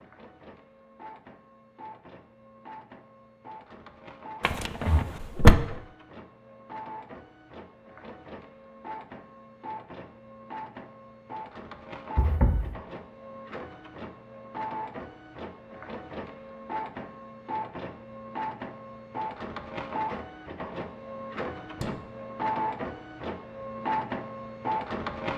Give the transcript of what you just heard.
(no speech)